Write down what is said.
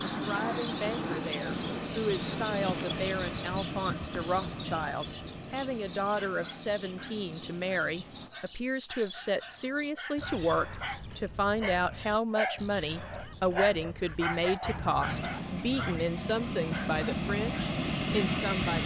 thriving banker there, who is styled the Baron Alphonse de Rothschild, having a daughter of 17 to marry, appears to have set seriously to work to find out how much money a wedding could be made to cost, beaten in some things by the French, in some by